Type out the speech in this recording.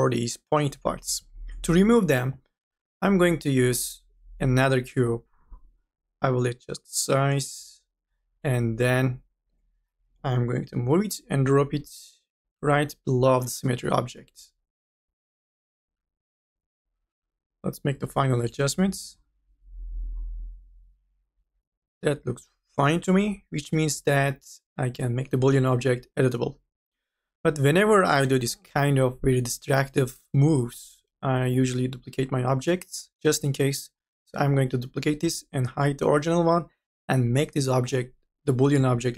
for these point parts. To remove them, I'm going to use another cube. I will adjust the size, and then I'm going to move it and drop it right below the symmetry object. Let's make the final adjustments. That looks fine to me, which means that I can make the Boolean object editable. But whenever I do this kind of very distractive moves, I usually duplicate my objects just in case. So I'm going to duplicate this and hide the original one and make this object, the Boolean object,